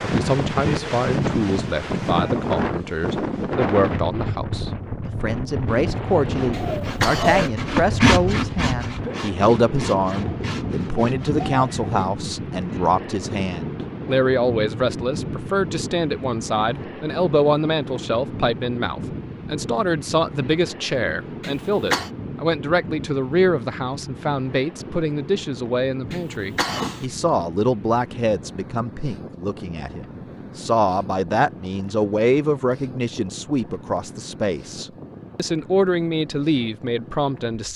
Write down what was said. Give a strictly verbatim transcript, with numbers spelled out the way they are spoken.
We sometimes found tools left by the carpenters that worked on the house. The friends embraced cordially. D'Artagnan pressed Raoul's hand. He held up his arm, then pointed to the council house and dropped his hand. Larry, always restless, preferred to stand at one side, an elbow on the mantel shelf, pipe in mouth. And Stoddard sought the biggest chair and filled it. I went directly to the rear of the house and found Bates putting the dishes away in the pantry. He saw little black heads become pink looking at him. Saw, by that means, a wave of recognition sweep across the space. In ordering me to leave made prompt and decisive.